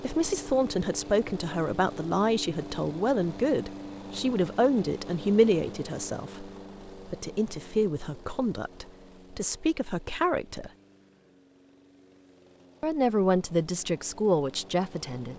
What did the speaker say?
If Mrs. Thornton had spoken to her about the lie she had told, well and good. She would have owned it and humiliated herself. But to interfere with her conduct, to speak of her character... Laura never went to the district school which Jeff attended.